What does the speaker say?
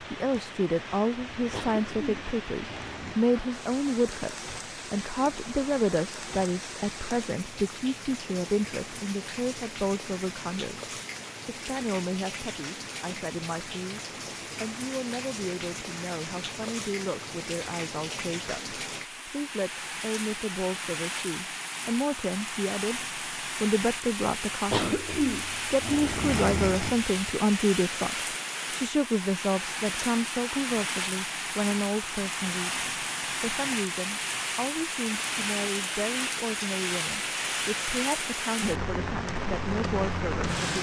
He illustrated all of his scientific papers, made his own woodcuts, and carved the reredos that is, at present, the key feature of interest in the turf at Bolsover Condos. The spaniel may have puppies, I said in my fears, and you will never be able to know how funny they look with their eyes all closed up. Please let old Mr. Bolsover see. And Morton, he added, when the butler brought the coffee, get me a screwdriver or something to undo this box. She shook with the sobs that come so convulsively when an old person weeps. For some reason, always seems to marry very ordinary women, which perhaps accounted for the fact that no Bolsover had